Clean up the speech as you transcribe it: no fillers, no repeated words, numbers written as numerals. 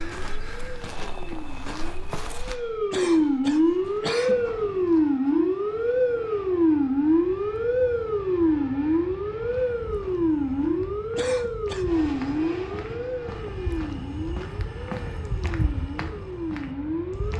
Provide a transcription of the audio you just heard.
(no speech)